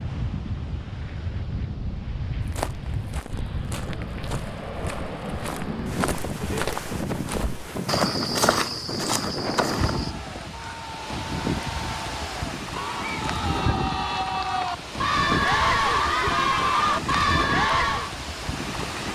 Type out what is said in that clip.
(no speech)